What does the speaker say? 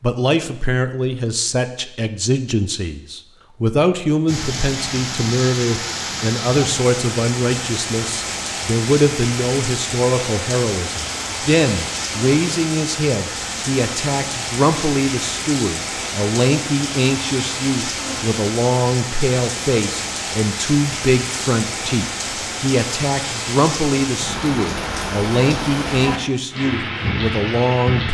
But life apparently has such exigencies. Without human propensity to murder and other sorts of unrighteousness, there would have been no historical heroism. Then, raising his head, he attacked grumpily the steward, a lanky, anxious youth with a long, pale face and 2 big front teeth. He attacked grumpily the steward, a lanky, anxious youth with a long,